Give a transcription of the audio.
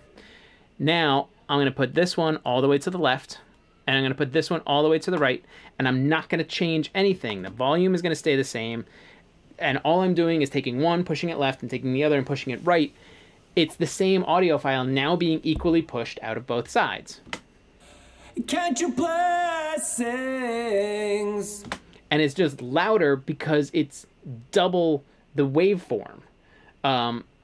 Now I'm going to put this one all the way to the left, and I'm going to put this one all the way to the right, and I'm not going to change anything. The volume is going to stay the same, and all I'm doing is taking one, pushing it left, and taking the other and pushing it right. It's the same audio file now being equally pushed out of both sides. Count your blessings. And it's just louder because it's double the waveform.